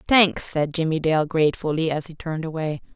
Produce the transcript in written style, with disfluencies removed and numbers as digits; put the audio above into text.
"Thanks," said Jimmie Dale gratefully as he turned away.